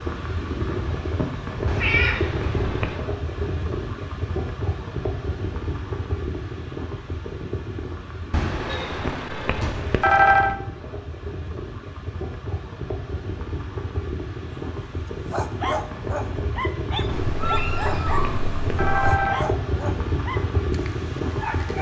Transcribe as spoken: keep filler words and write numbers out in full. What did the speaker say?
(no speech)